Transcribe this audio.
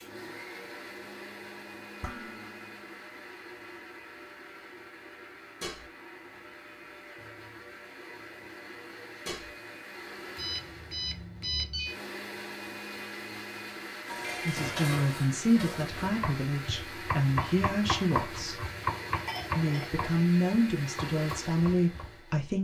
Mrs. General conceded that her privilege, and here she was. When it had become known to Mr. Doyle's family, I think